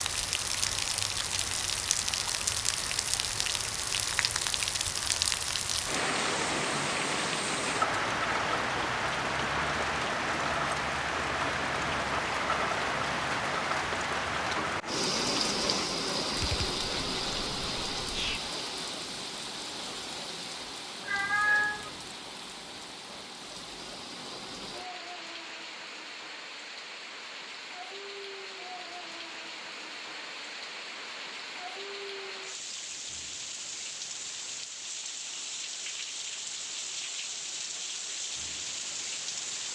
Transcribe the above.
(no speech)